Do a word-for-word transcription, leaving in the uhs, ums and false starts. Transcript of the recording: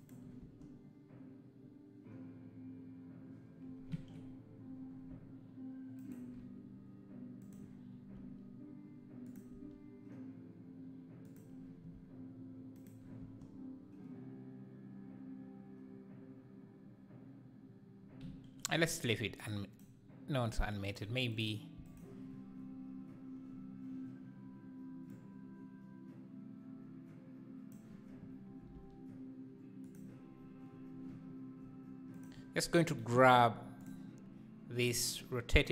And let's leave it un no, it's unmated. Maybe just going to grab this rotating